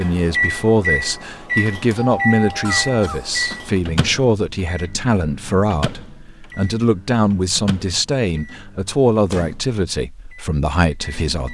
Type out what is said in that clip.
In years before this, he had given up military service, feeling sure that he had a talent for art, and had looked down with some disdain at all other activity from the height of his